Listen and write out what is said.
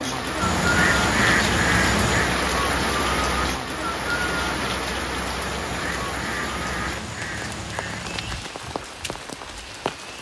(no speech)